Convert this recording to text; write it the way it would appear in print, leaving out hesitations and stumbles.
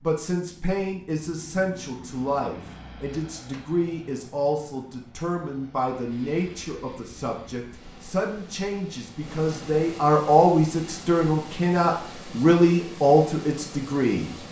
But since pain is essential to life, and its degree is also determined by the nature of the subject, sudden changes, because they are always external, cannot really alter its degree.